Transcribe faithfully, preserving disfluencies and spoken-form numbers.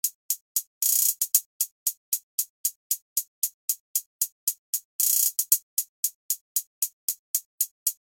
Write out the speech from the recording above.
(no speech)